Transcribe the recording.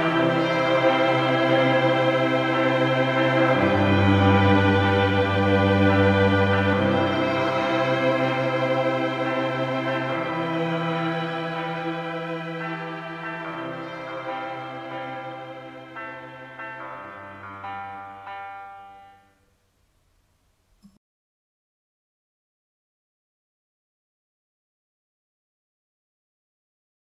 (no speech)